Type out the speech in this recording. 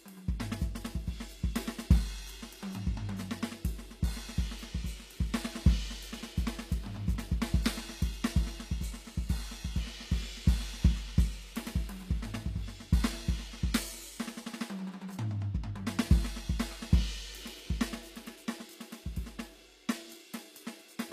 (no speech)